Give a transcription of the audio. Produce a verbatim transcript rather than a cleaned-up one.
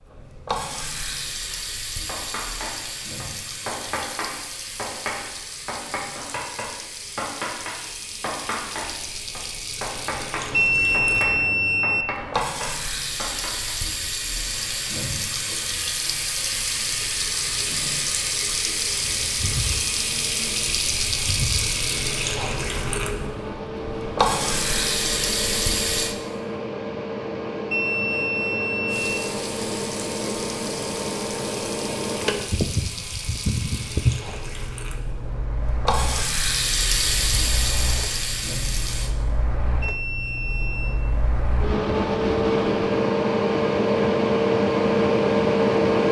(no speech)